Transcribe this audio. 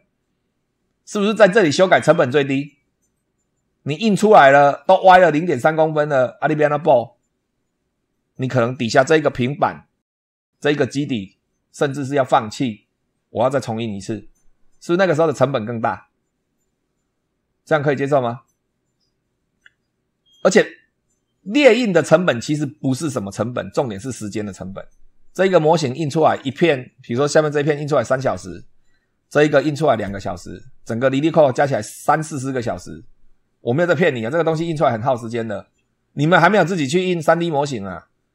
是不是在这里修改成本最低？你印出来了都歪了 0.3 公分了，你要怎么报？你可能底下这个平板这个基底甚至是要放弃，我要再重印一次，是不是那个时候的成本更大？这样可以接受吗？而且列印的成本其实不是什么成本，重点是时间的成本。这个模型印出来一片，比如说下面这一片印出来3小时，这一个印出来2个小时，整个离离扣加起来30-40个小时。我没有在骗你啊，这个东西印出来很耗时间的。你们还没有自己去印 3D 模型啊，